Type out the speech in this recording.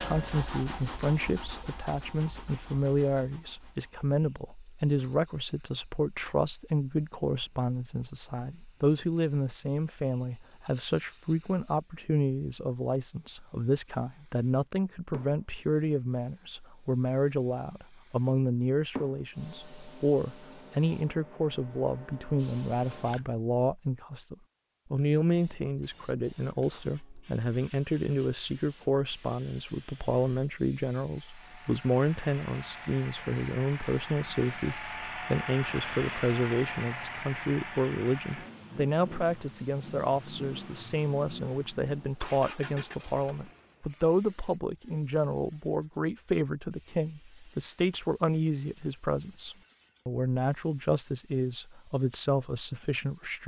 Constancy in friendships, attachments, and familiarities is commendable and is requisite to support trust and good correspondence in society. Those who live in the same family have such frequent opportunities of license of this kind that nothing could prevent purity of manners were marriage allowed among the nearest relations, or any intercourse of love between them ratified by law and custom. O'Neill maintained his credit in Ulster, and having entered into a secret correspondence with the parliamentary generals, was more intent on schemes for his own personal safety than anxious for the preservation of his country or religion. They now practiced against their officers the same lesson which they had been taught against the Parliament. But though the public in general bore great favour to the king, the states were uneasy at his presence, where natural justice is of itself a sufficient restraint.